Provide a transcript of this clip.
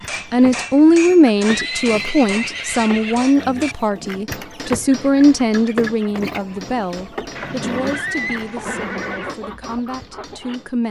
and it only remained to appoint some one of the party to superintend the ringing of the bell, which was to be the signal for the combat to commence.